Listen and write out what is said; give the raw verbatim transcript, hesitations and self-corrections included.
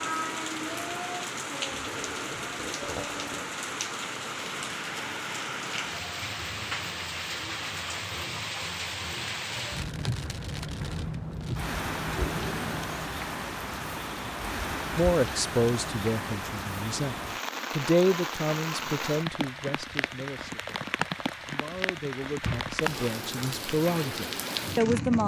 More exposed to their countrymen is that today the Commons pretend to rest his militancy. Tomorrow they will attack some branch of his prerogative. There was the